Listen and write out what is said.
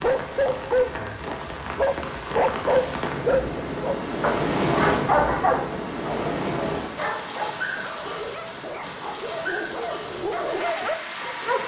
(no speech)